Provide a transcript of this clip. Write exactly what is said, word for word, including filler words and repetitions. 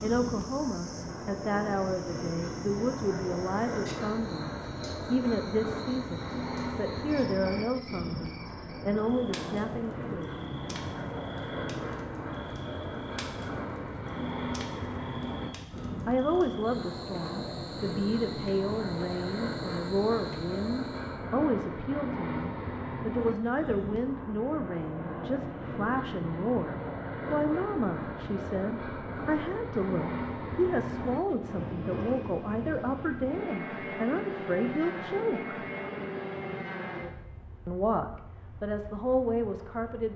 In Oklahoma, at that hour of the day, the woods would be alive with songbirds, even at this season. But here there are no songbirds, and only the snapping twigs. I have always loved the storm. The beat of hail and rain and the roar of wind always appealed to me. But there was neither wind nor rain, just flash and roar. "Why, Mamma," she said, "I had to look. He has swallowed something that won't go either up or down, and I'm afraid he'll choke." And walk, but as the whole way was carpeted